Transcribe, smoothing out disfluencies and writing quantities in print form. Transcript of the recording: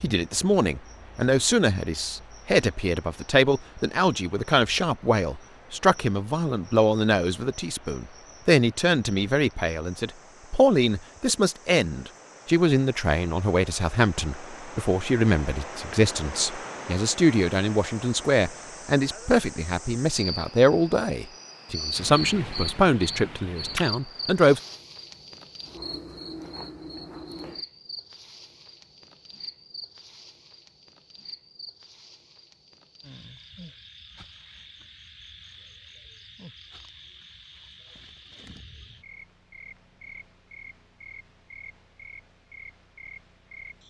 He did it this morning, and no sooner had his head appeared above the table than Algy, with a kind of sharp wail, struck him a violent blow on the nose with a teaspoon. Then he turned to me very pale and said, "Pauline, this must end." She was in the train on her way to Southampton before she remembered its existence. He has a studio down in Washington Square and is perfectly happy messing about there all day. On this assumption, he postponed his trip to the nearest town and drove.